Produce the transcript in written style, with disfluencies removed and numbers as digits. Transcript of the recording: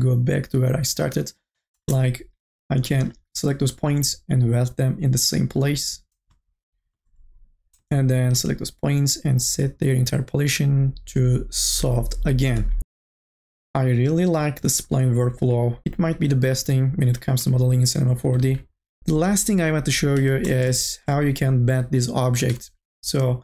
go back to where I started. Like I can select those points and weld them in the same place. And then select those points and set their interpolation to soft again. I really like the spline workflow. It might be the best thing when it comes to modeling in Cinema 4D. The last thing I want to show you is how you can bend this object. So